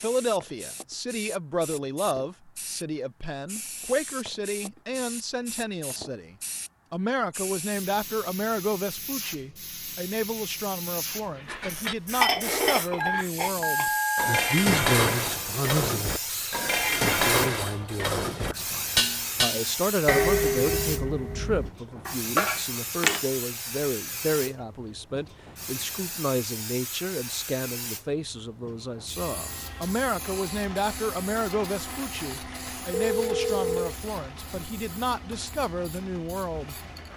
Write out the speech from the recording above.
Philadelphia, City of Brotherly Love, City of Penn, Quaker City, and Centennial City. America was named after Amerigo Vespucci, a naval astronomer of Florence, but he did not discover the New World. With these words on his lips, I started out a month ago to take a little trip of a few weeks, and the first day was very happily spent in scrutinizing nature and scanning the faces of those I saw. America was named after Amerigo Vespucci, a naval astronomer of Florence, but he did not discover the New World.